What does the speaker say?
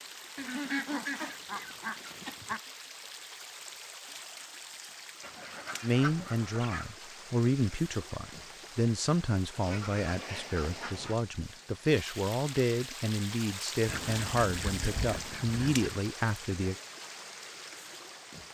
Main and dry, or even putrefied, then sometimes followed by atmospheric dislodgement. The fish were all dead and indeed stiff and hard when picked up immediately after the